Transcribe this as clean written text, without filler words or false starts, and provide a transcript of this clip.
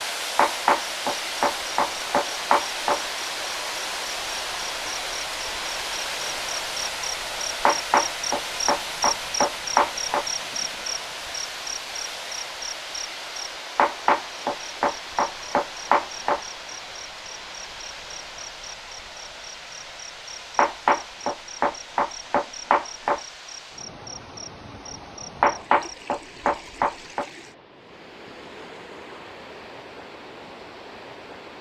(no speech)